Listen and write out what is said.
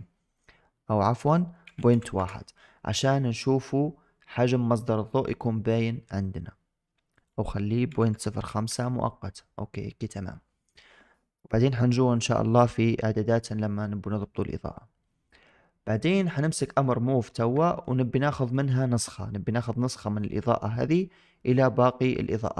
أو عفوا 0.1 عشان نشوفوا حجم مصدر الضوء يكون باين عندنا، أو خليه 0.05 مؤقت. أوكي تمام. وبعدين حنجوا إن شاء الله في إعدادات لما نبي نضبطوا الإضاءة. بعدين حنمسك أمر موف توا ونبي ناخذ منها نسخة، نبي ناخذ نسخة من الإضاءة هذه إلى باقي الإضاءات.